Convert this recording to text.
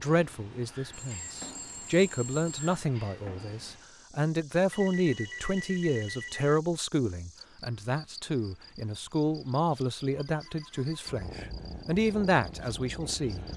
Dreadful is this place. Jacob learnt nothing by all this, and it therefore needed 20 years of terrible schooling, and that too in a school marvellously adapted to his flesh, and even that, as we shall see,